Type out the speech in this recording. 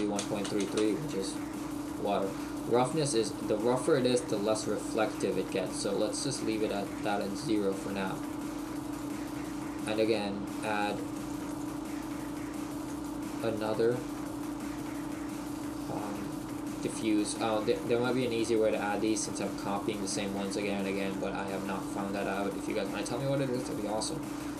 1.33, which is water. Roughness is, the rougher it is, the less reflective it gets. So let's just leave it at that at 0 for now. And again, add another diffuse. There might be an easier way to add these since I'm copying the same ones again and again, but I have not found that out. If you guys want to tell me what it is, that'd be awesome.